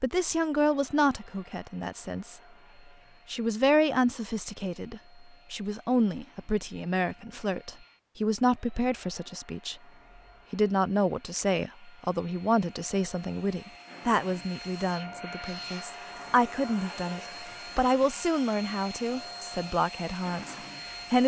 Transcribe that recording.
But this young girl was not a coquette in that sense. She was very unsophisticated. She was only a pretty American flirt. He was not prepared for such a speech. He did not know what to say, although he wanted to say something witty. "That was neatly done," said the princess. "I couldn't have done it, but I will soon learn how to," said Blockhead Hans.